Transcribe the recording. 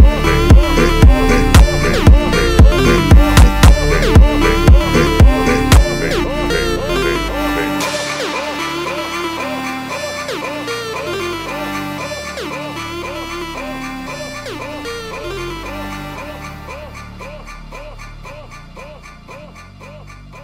(no speech)